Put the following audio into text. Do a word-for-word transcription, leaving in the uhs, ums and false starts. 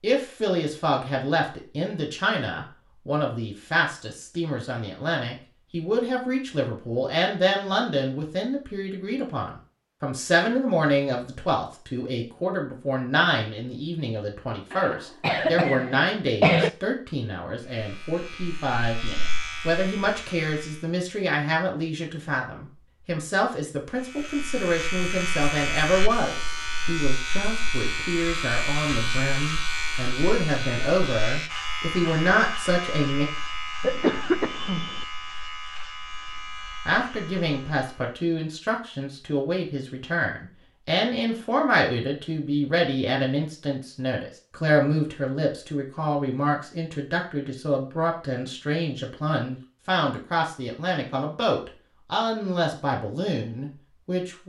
If Phileas Fogg had left Indochina, one of the fastest steamers on the Atlantic, he would have reached Liverpool and then London within the period agreed upon. From seven in the morning of the twelfth to a quarter before nine in the evening of the twenty-first, there were nine days, thirteen hours, and forty-five minutes. Whether he much cares is the mystery I haven't leisure to fathom. Himself is the principal consideration with himself and ever was. He was just where tears are on the brim, and would have been over if he were not such a... After giving Passepartout instructions to await his return, and inform Aouda to be ready at an instant's notice, Clara moved her lips to recall remarks introductory to so abrupt and strange a plunge found across the Atlantic on a boat, unless by balloon, which